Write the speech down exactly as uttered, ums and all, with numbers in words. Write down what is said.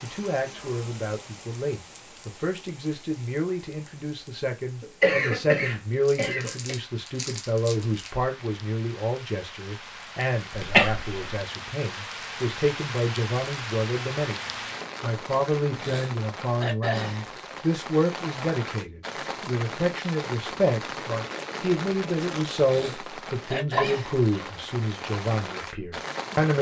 The two acts were of about equal length. The first existed merely to introduce the second, and the second merely to introduce the stupid fellow whose part was nearly all gesture and, as I afterwards ascertained, was taken by Giovanni's brother Domenico. My fatherly friend in a foreign land, this work is dedicated with affectionate respect, but he admitted that it was so, but things would improve as soon as Giovanni appeared.